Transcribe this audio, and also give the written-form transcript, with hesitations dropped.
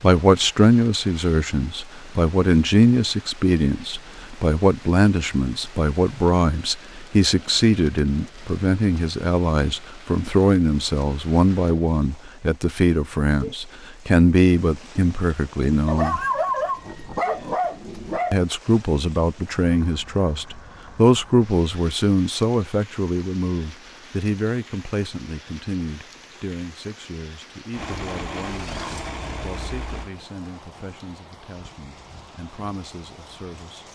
By what strenuous exertions, by what ingenious expedients, by what blandishments, by what bribes, he succeeded in preventing his allies from throwing themselves one by one at the feet of France, can be but imperfectly known. He had scruples about betraying his trust. Those scruples were soon so effectually removed that he very complacently continued during 6 years to eat the blood of one man, while secretly sending professions of attachment and promises of service